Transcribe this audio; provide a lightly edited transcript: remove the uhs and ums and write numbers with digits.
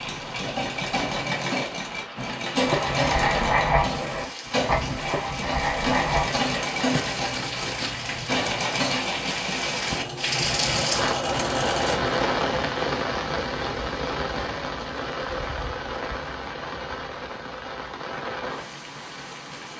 (no speech)